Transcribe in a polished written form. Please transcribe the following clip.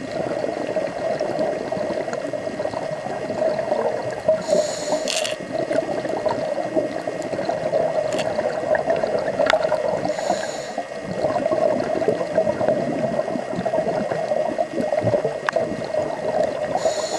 (no speech)